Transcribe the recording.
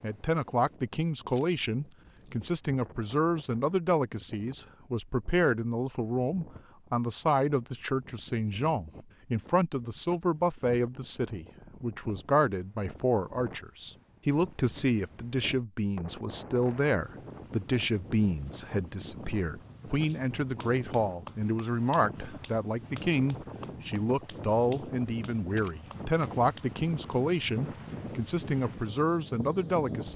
At 10 o'clock the king's collation, consisting of preserves and other delicacies, was prepared in the little room on the side of the church of St. Jean, in front of the silver buffet of the city, which was guarded by 4 archers. He looked to see if the dish of beans was still there. The dish of beans had disappeared. The queen entered the great hall, and it was remarked that, like the king, she looked dull and even weary. At 10 o'clock the king's collation, consisting of preserves and other delicacies,